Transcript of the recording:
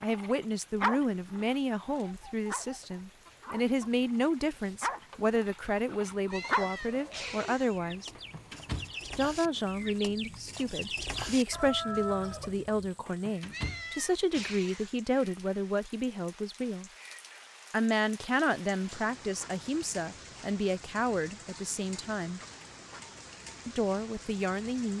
I have witnessed the ruin of many a home through this system, and it has made no difference whether the credit was labeled cooperative or otherwise. Jean Valjean remained stupid. The expression belongs to the elder Corneille, to such a degree that he doubted whether what he beheld was real. A man cannot then practice ahimsa and be a coward at the same time. The door with the yarn they need